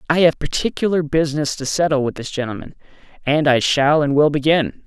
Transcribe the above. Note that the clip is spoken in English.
I have particular business to settle with this gentleman, and I shall and will begin.